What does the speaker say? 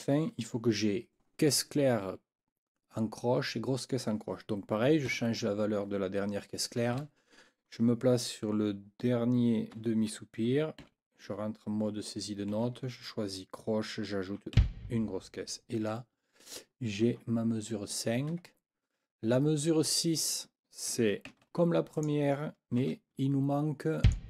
fin, il faut que j'ai caisse claire en croche et grosse caisse en croche. Donc pareil, je change la valeur de la dernière caisse claire. Je me place sur le dernier demi-soupir. Je rentre en mode saisie de notes. Je choisis croche, j'ajoute une grosse caisse. Et là, j'ai ma mesure 5. La mesure 6, c'est comme la première, mais il nous manque